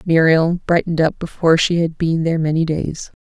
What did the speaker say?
Muriel brightened up before she had been there many days.